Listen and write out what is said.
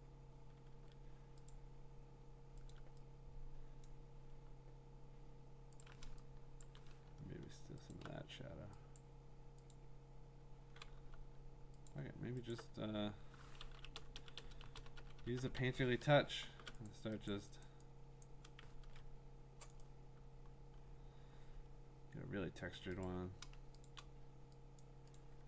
Maybe still some of that shadow. Okay, maybe just use a painterly touch and start just get a really textured one.